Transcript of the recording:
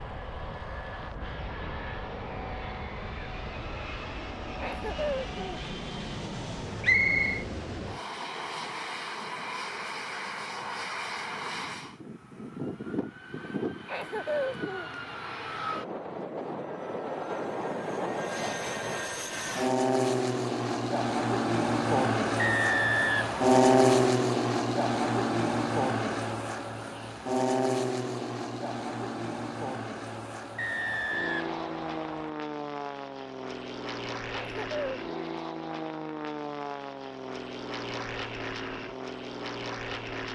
(no speech)